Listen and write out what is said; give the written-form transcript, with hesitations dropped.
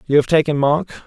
You have taken Mark